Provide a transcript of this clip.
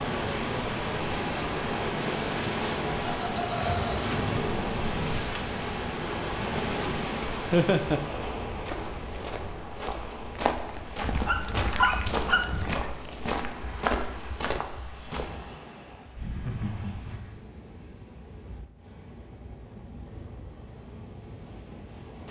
(no speech)